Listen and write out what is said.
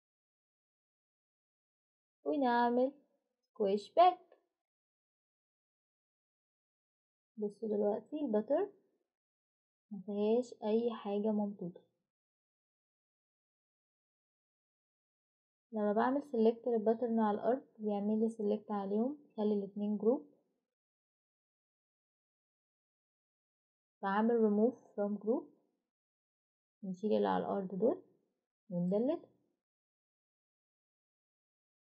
ونعمل سكويش باك. بصوا دلوقتي البتر مفيهاش اي حاجة ممطوطة. لما بعمل سيلكت للباترن على الارض بيعمل لي سيلكت عليهم، خلي الاتنين جروب. بعمل remove from group، نشيل اللي على الارض دول وندلت.